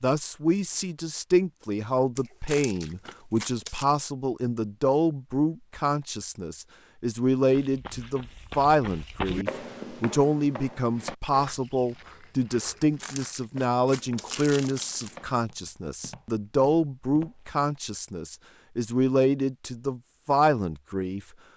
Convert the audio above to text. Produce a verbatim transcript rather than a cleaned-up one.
Thus we see distinctly how the pain which is possible in the dull brute consciousness is related to the violent grief which only becomes possible through distinctness of knowledge and clearness of consciousness. The dull brute consciousness is related to the violent grief